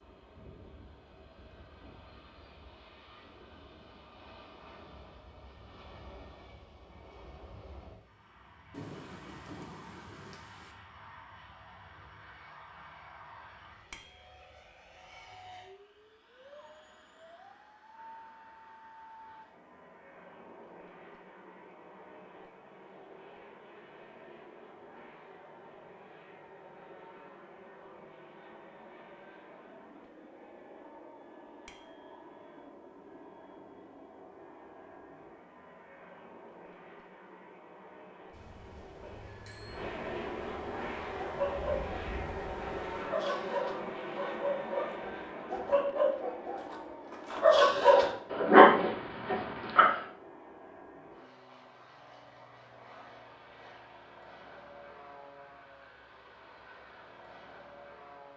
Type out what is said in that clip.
(no speech)